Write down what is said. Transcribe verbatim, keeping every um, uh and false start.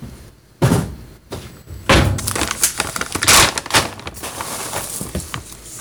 (no speech)